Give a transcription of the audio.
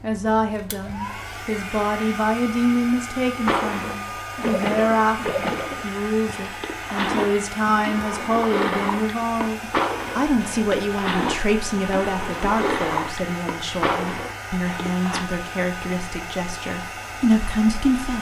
as I have done. His body by a demon is taken from him, and thereafter rules it until his time has wholly been revolved. I don't see what you want to be traipsing about after dark for, said Mary shortly, in her hands with her characteristic gesture. And I've come to confess